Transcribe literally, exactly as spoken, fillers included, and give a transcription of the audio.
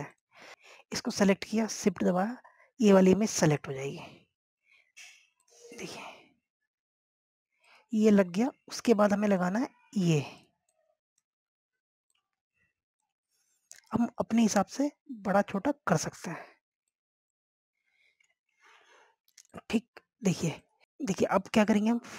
इसको सेलेक्ट किया, शिफ्ट दबाया, ये वाली इमेज सेलेक्ट हो जाएगी। देखिए ये लग गया। उसके बाद हमें लगाना है ये, हम अपने हिसाब से बड़ा छोटा कर सकते हैं। ठीक, देखिए देखिए अब क्या करेंगे हम,